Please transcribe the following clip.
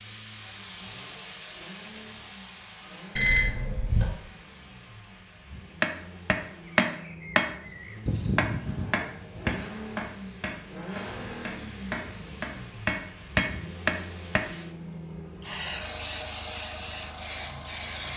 (no speech)